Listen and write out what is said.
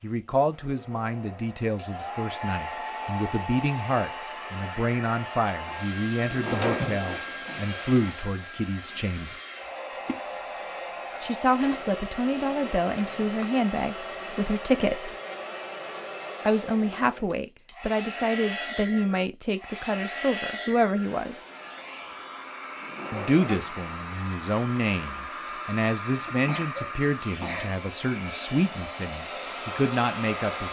He recalled to his mind the details of the first night, and with a beating heart and a brain on fire, he re-entered the hotel and flew toward Kitty's chamber. She saw him slip a $20 bill into her handbag with her ticket. I was only half awake, but I decided that he might take the cutter's silver, whoever he was. Do this woman in his own name, and as this vengeance appeared to him to have a certain sweetness in it, he could not make up his